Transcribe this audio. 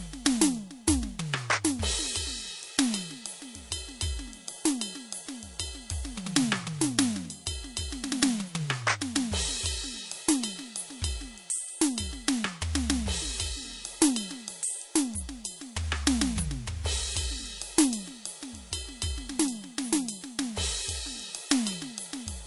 (no speech)